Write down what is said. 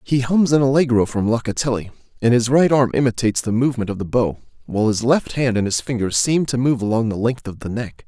He hums an allegro from Locatelli, and his right arm imitates the movement of the bow, while his left hand and his fingers seem to move along the length of the neck.